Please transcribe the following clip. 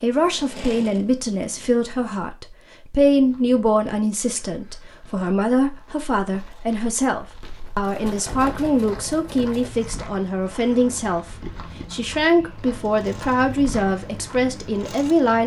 A rush of pain and bitterness filled her heart, pain newborn and insistent, for her mother, her father, and herself. In the sparkling look so keenly fixed on her offending self, she shrank before the proud reserve expressed in every line